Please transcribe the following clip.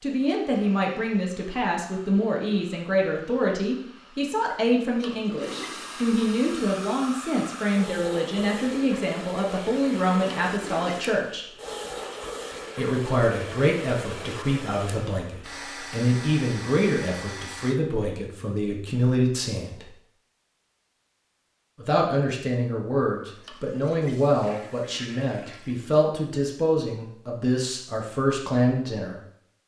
To the end that he might bring this to pass with the more ease and greater authority, he sought aid from the English, whom he knew to have long since framed their religion after the example of the Holy Roman Apostolic Church. It required a great effort to creep out of the blanket, and an even greater effort to free the blanket from the accumulated sand. Without understanding her words, but knowing well what she meant, we fell to disposing of this our first clam dinner.